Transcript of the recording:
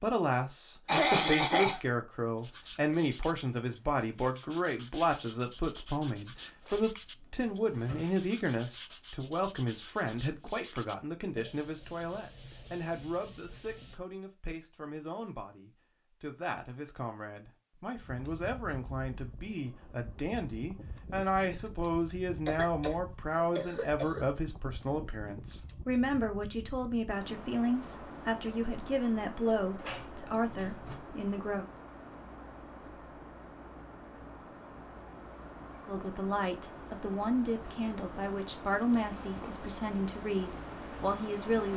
But alas! the face of the Scarecrow and many portions of his body bore great blotches of Put's pomade, for the Tin Woodman, in his eagerness to welcome his friend, had quite forgotten the condition of his toilet, and had rubbed the thick coating of paste from his own body to that of his comrade. My friend was ever inclined to be a dandy, and I suppose he is now more proud than ever of his personal appearance. Remember what you told me about your feelings after you had given that blow to Arthur in the grove. With the light of the one dip candle by which Bartle Massey is pretending to read while he is really